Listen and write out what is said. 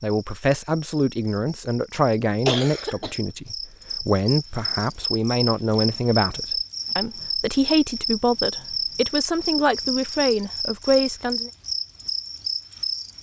They will profess absolute ignorance and try again on the next opportunity, when, perhaps, we may not know anything about it. That he hated to be bothered. It was something like the refrain of grey Scandinavian...